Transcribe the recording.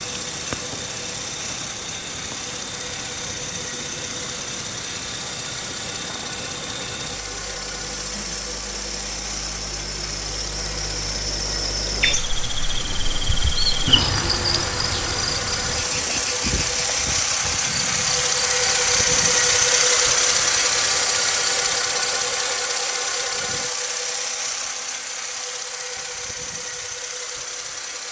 (no speech)